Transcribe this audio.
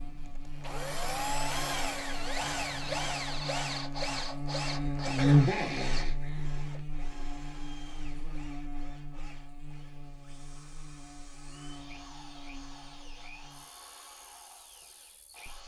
(no speech)